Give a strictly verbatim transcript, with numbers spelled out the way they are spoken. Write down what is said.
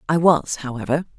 I was, however,